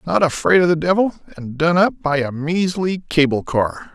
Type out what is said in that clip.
Not afraid of the devil and done up by a measly cable car.